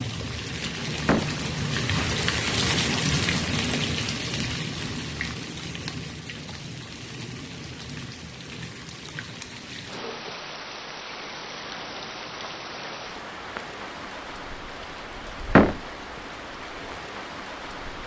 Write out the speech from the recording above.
(no speech)